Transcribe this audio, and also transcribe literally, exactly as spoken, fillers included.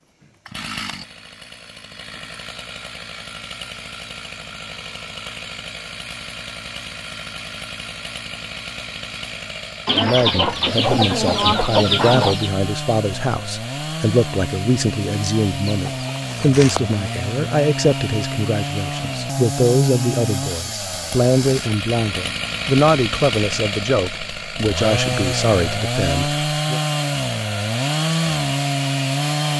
Malden had hidden himself in a pile of gravel behind his father's house, and looked like a recently exhumed mummy. Convinced of my error, I accepted his congratulations, with those of the other boys, Landry and Blanco. The naughty cleverness of the joke, which I should be sorry to defend,